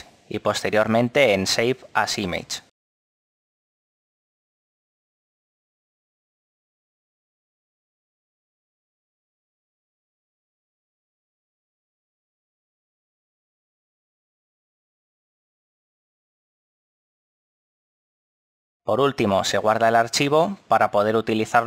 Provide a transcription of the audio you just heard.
y posteriormente en Save as Image. Por último, se guarda el archivo para poder utilizarlo